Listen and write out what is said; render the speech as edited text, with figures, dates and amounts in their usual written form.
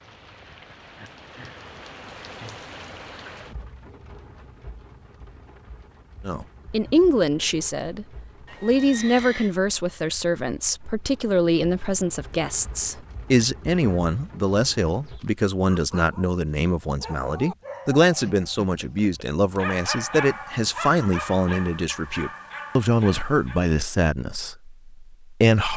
No. In England, she said, ladies never converse with their servants, particularly in the presence of guests. Is anyone the less ill because one does not know the name of one's malady? The glance had been so much abused in love romances that it has finally fallen into disrepute. John was hurt by this sadness and